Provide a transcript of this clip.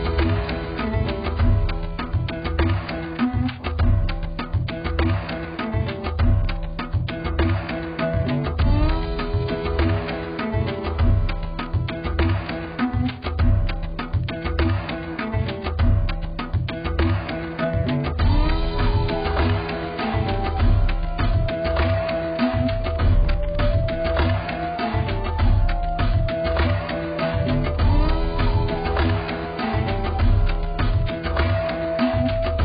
(no speech)